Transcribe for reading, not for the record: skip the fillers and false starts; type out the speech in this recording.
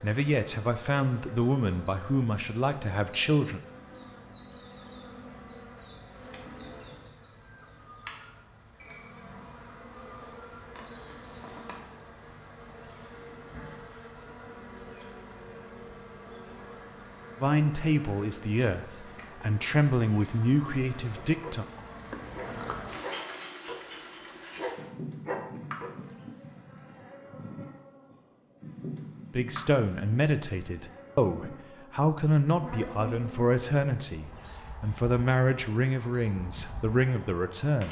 Never yet have I found the woman by whom I should like to have children. Thine table is the earth, and trembling with new creative dictum. Big stone and meditated. Oh, how can I not be ardent for eternity, and for the marriage ring of rings, the ring of the return?